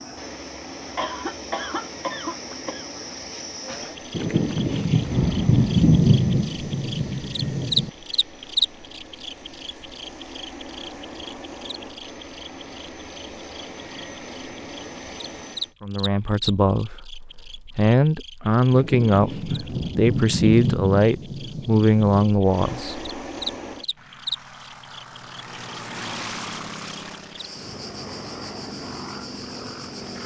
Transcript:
From the ramparts above, and on looking up, they perceived a light moving along the walls.